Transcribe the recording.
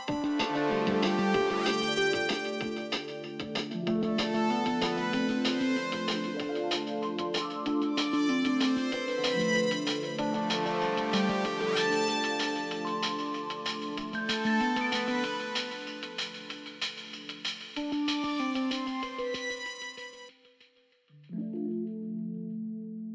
(no speech)